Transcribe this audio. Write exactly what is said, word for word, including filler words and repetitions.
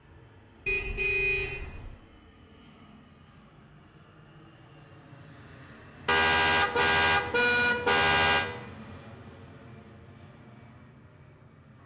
(no speech)